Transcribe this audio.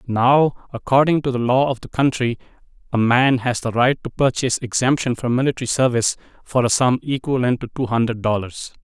Now, according to the law of the country, a man has the right to purchase exemption from military service for a sum equivalent to $200.